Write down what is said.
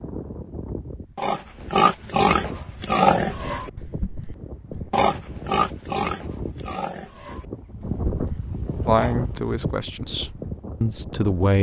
Replying to his questions. To the way